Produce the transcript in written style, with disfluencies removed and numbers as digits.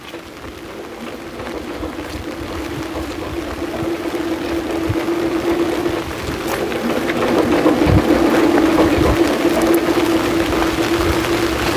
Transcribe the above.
(no speech)